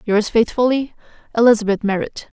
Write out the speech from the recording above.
Yours faithfully, Elizabeth Merritt.